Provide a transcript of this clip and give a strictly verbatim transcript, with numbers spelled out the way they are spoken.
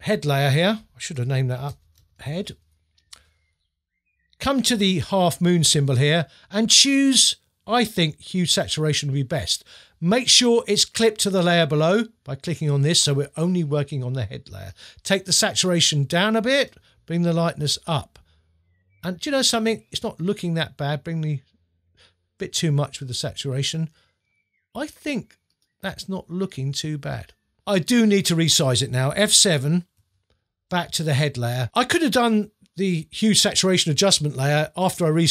head layer here. I should have named that up. Head. Come to the half moon symbol here and choose, I think, hue saturation would be best. Make sure it's clipped to the layer below by clicking on this, so we're only working on the head layer. Take the saturation down a bit, bring the lightness up. And do you know something? It's not looking that bad. Bring the bit too much with the saturation. I think that's not looking too bad. I do need to resize it now. F seven, back to the head layer. I could have done the hue saturation adjustment layer after I resized